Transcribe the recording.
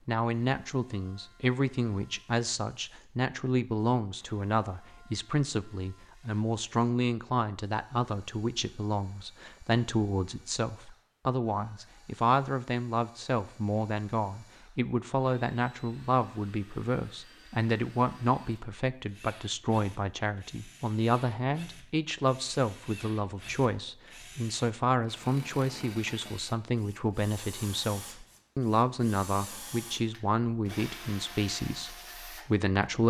Now in natural things, everything which, as such, naturally belongs to another is principally and more strongly inclined to that other to which it belongs, than towards itself. Otherwise, if either of them loved self more than God, it would follow that natural love would be perverse, and that it would not be perfected but destroyed by charity. On the other hand, each loves self with the love of choice, in so far as from choice he wishes for something which will benefit himself. He loves another which is one with it in species, with a natural